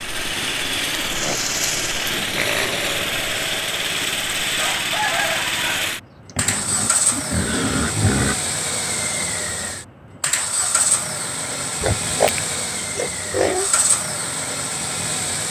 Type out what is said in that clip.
(no speech)